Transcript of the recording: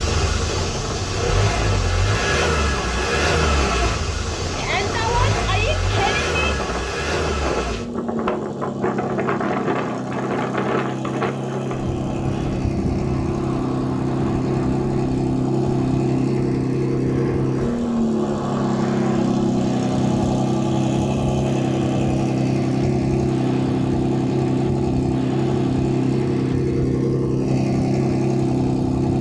(no speech)